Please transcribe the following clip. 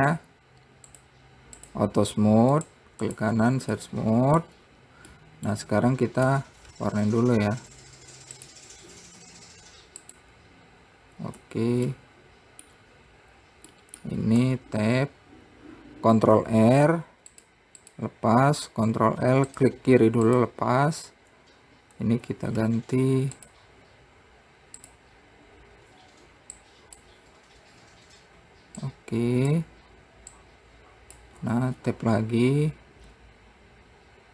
auto smooth, klik kanan set smooth. Nah sekarang kita warnain dulu ya. Oke, ini tab, Ctrl R lepas, Ctrl L klik kiri dulu lepas. Ini kita ganti oke. Nah tab lagi,